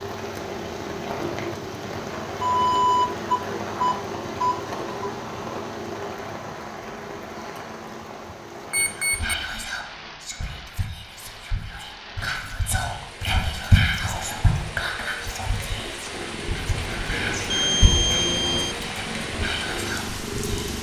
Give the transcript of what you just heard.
(no speech)